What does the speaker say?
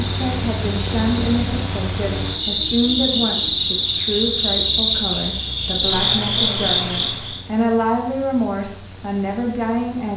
Had been shunned in the perspective, assumed at once its true frightful color, the blackness of darkness, and a lively remorse, a never-dying